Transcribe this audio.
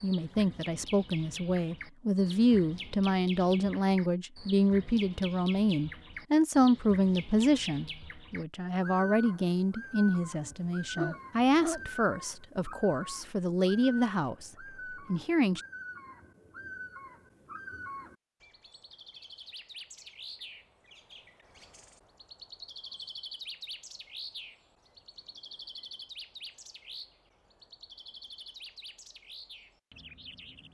You may think that I spoke in this way, with a view to my indulgent language being repeated to Romain, and so improving the position which I have already gained in his estimation. I asked first, of course, for the lady of the house, and hearing